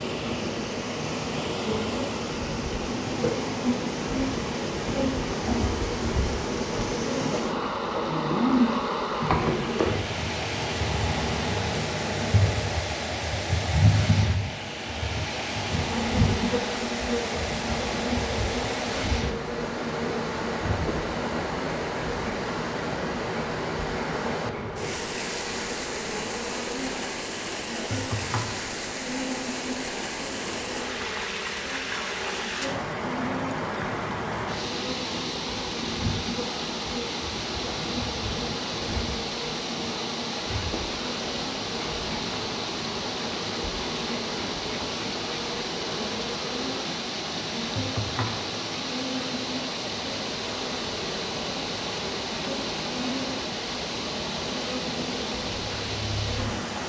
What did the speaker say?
(no speech)